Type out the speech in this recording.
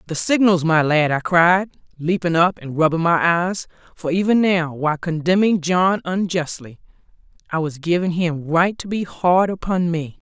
"The signal's my lad," I cried, leaping up and rubbing my eyes, for even now, while condemning John unjustly, I was giving him right to be hard upon me.